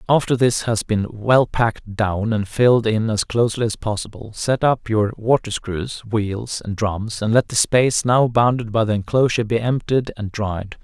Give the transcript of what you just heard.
After this has been well packed down and filled in as closely as possible, set up your water screws, wheels and drums and let the space now bounded by the enclosure be emptied and dried.